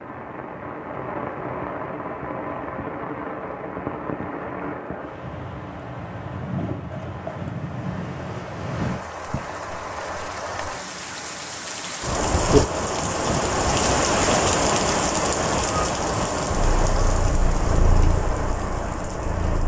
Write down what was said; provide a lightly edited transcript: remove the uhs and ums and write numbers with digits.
(no speech)